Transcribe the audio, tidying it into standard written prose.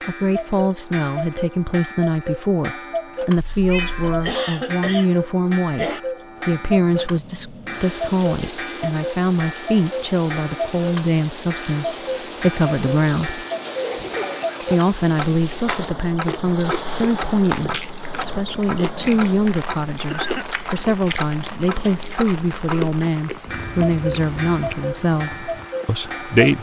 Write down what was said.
A great fall of snow had taken place the night before, and the fields were of one uniform white. The appearance was discoloring, and I found my feet chilled by the cold, damp substance that covered the ground. We often, I believe, suffered the pangs of hunger very poignantly, especially the two younger cottagers, for several times they placed food before the old man when they reserved none for themselves. They